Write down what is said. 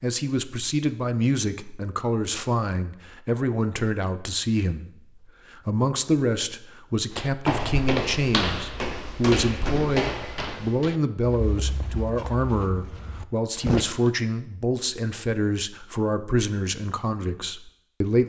As he was preceded by music and colours flying, everyone turned out to see him. Amongst the rest was a captive king in chains, who was employed blowing the bellows to our armourer whilst he was forging bolts and fetters for our prisoners and convicts.